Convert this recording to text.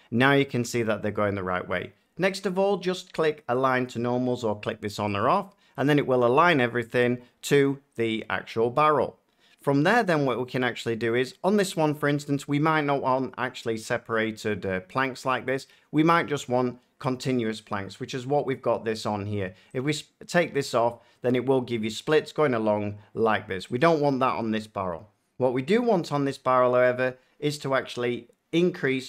Now you can see that they're going the right way. Next of all, just click Align to Normals or click this on or off, and then it will align everything to the actual barrel. From there, then what we can actually do is, on this one, for instance, we might not want actually separated planks like this. We might just want continuous planks, which is what we've got this on here. If we take this off, then it will give you splits going along like this. We don't want that on this barrel. What we do want on this barrel, however, is to actually increase